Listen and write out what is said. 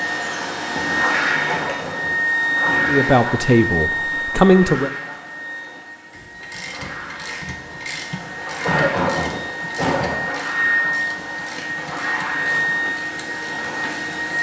About the table, coming to